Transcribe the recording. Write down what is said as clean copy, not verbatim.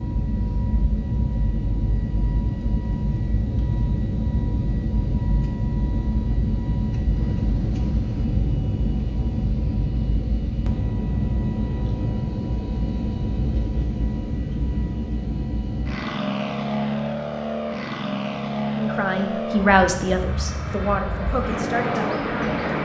Crying, he roused the others. The water from Hook had started out crying.